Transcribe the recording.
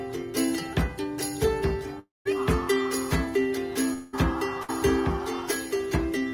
(no speech)